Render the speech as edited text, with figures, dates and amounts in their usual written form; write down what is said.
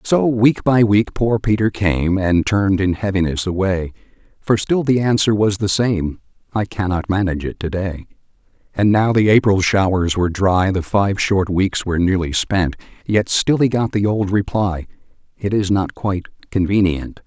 So week by week poor Peter came and turned in heaviness away, for still the answer was the same, I cannot manage it today. And now the April showers were dry, the 5 short weeks were nearly spent, yet still he got the old reply, it is not quite convenient.